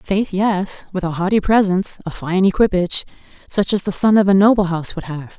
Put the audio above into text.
Faith, yes, with a haughty presence, a fine equipage, such as the son of a noble house would have.